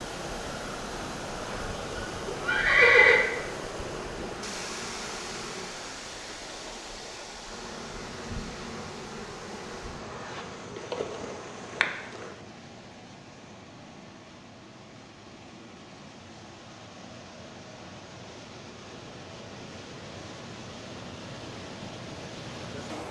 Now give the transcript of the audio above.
(no speech)